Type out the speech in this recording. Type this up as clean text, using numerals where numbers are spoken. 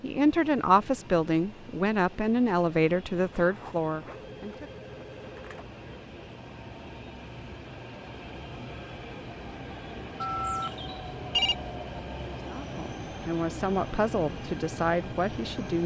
He entered an office building, went up in an elevator to the 3rd floor, and took and was somewhat puzzled to decide what he should do